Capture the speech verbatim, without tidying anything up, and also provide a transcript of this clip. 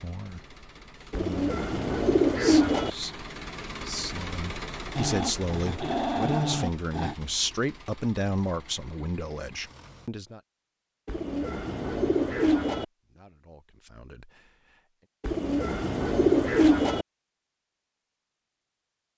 He said slowly, wetting his finger and making straight up and down marks on the window ledge. And is not not at all confounded.